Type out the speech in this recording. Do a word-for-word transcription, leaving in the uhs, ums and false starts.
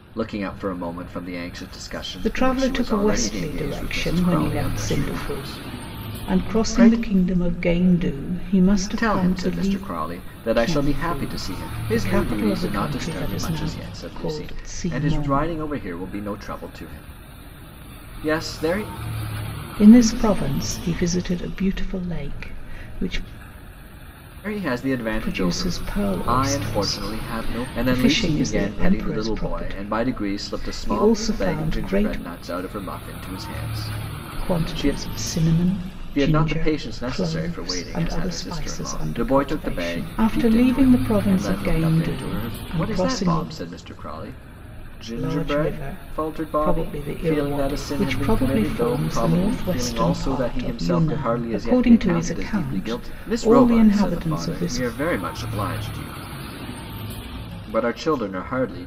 looking up for a moment from the anxious discussion. The traveller took a westerly direction when he left Cinderfoot, and crossing right. the kingdom of Gaindu, he must have Tell come him, to said Mister Crawley, that I shall be happy to see him. His new duties do not disturb him much as yet, said Lucy, and his riding over here will be no trouble to him. Yes, there he... In this province, he visited a beautiful lake, which there he has the advantage produces over pearl I, unfortunately, have no... And then Lucy began petting the little boy, and by degrees slipped a small bag of gingerbread nuts out of her muff into his hands. Quantities of cinnamon, He had not the patience necessary for waiting and other spices. The boy took the bag. After leaving the province of Gaindu and crossing Bob, said Mister Crawley. Gingerbread, faltered Bobby, feeling that a sin had been committed, though probably feeling also that he himself could hardly as yet be accounted as deeply guilty. Miss Roebuck, said the father, we are very much obliged to you. But our children are hardly